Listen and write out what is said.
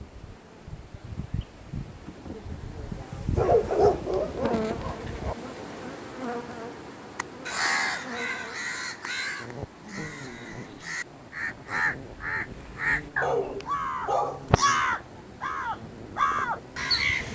(no speech)